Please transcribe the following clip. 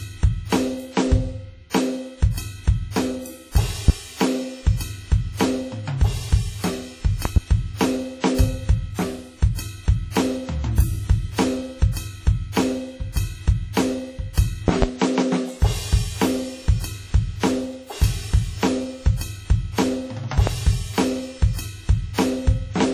(no speech)